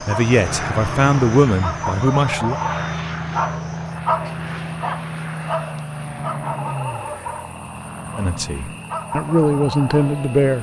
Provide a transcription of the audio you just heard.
Never yet have I found the woman by whom I shall... Vanity. That really was intended to bear.